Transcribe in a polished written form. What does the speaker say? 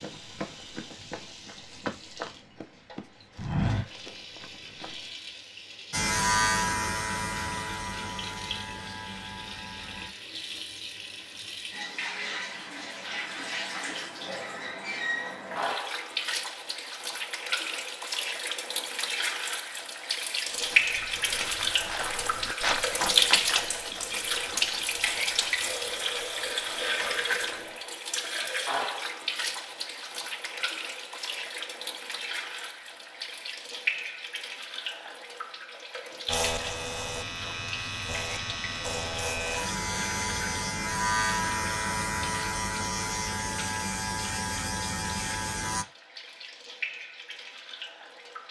(no speech)